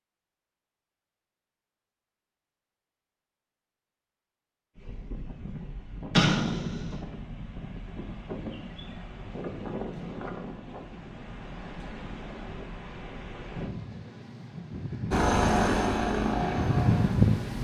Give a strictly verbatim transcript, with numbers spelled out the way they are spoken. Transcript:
(no speech)